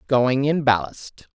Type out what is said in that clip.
going in ballast.